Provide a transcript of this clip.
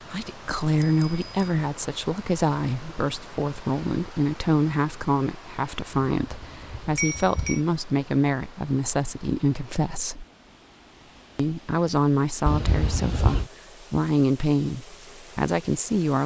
"I declare nobody ever had such luck as I!" burst forth Roland, in a tone half comic, half defiant, as he felt he must make a merit of necessity and confess. "I was on my solitary sofa, lying in pain, as I can see you are